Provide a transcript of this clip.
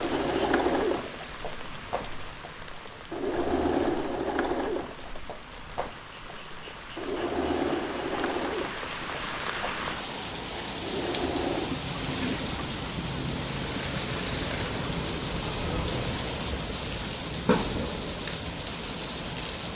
(no speech)